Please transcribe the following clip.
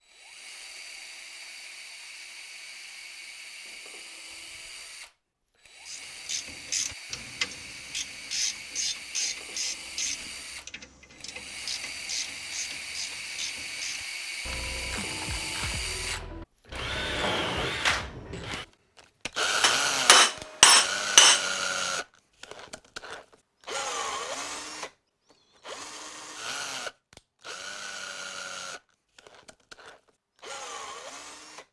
(no speech)